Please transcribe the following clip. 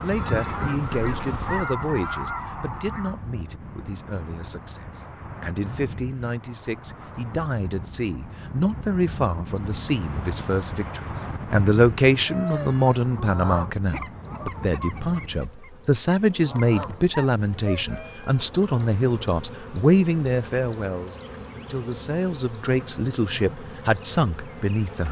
Later, he engaged in further voyages, but did not meet with his earlier success. And in 1596, he died at sea, not very far from the scene of his first victories, and the location of the modern Panama Canal. At their departure, the savages made bitter lamentation and stood on the hilltops, waving their farewells, till the sails of Drake's little ship had sunk beneath the